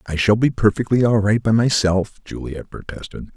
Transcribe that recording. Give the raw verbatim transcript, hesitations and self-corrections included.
"I shall be perfectly all right by myself," Juliet protested.